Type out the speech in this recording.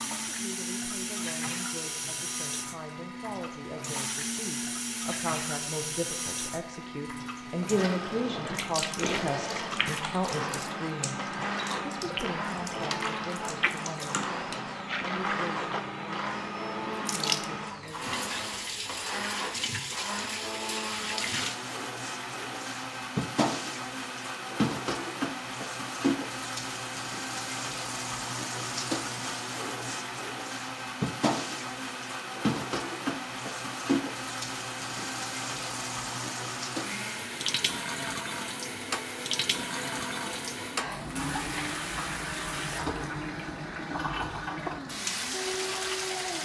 Legally plays a role in goods of the same kind and quality as those received, a contract most difficult to execute, and giving occasion to costly tests and countless disagreements. This was put in contrast with interest to money and